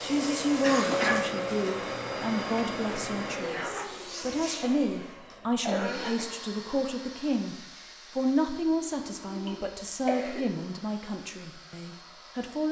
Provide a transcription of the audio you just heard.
Choose as you will what you shall do, and God bless your choice. But as for me, I shall make haste to the court of the king, for nothing will satisfy me but to serve him and my country. Had fallen